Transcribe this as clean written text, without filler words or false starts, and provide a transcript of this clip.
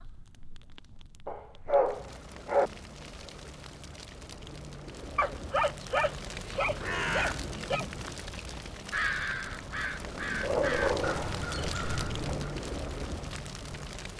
(no speech)